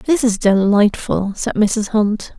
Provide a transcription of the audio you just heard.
"This is delightful," said Mrs. Hunt.